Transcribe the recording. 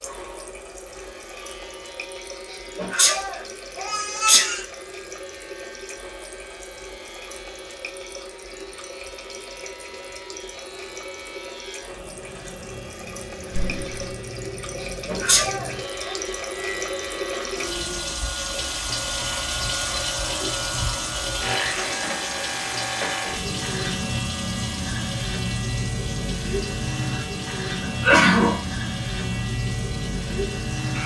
(no speech)